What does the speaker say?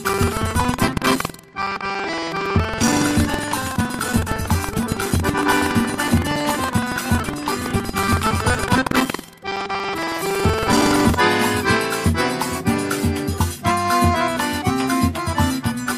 (no speech)